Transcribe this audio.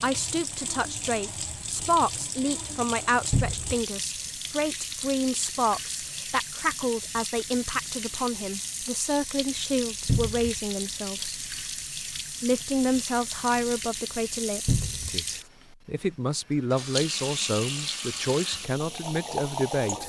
I stooped to touch Drake. Sparks leaped from my outstretched fingers, great green sparks that crackled as they impacted upon him. The circling shields were raising themselves, lifting themselves higher above the crater lip. If it must be Lovelace or Soames, the choice cannot admit of debate.